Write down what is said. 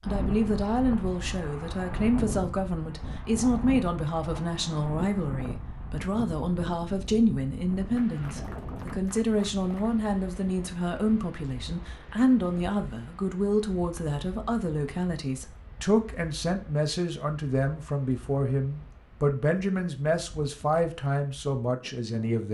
And I believe that Ireland will show that her claim for self-government is not made on behalf of national rivalry, but rather on behalf of genuine independence. The consideration on one hand of the needs of her own population, and on the other, goodwill towards that of other localities. Took and sent messes unto them from before him, but Benjamin's mess was 5 times so much as any of